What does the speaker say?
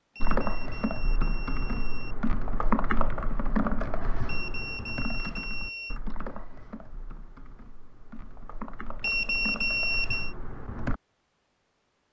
(no speech)